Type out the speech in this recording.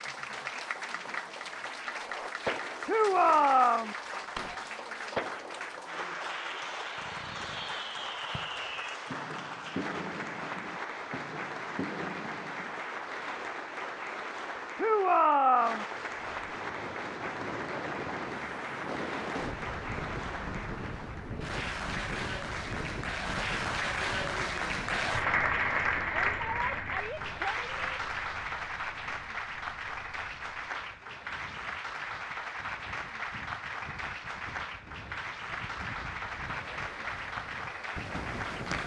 (no speech)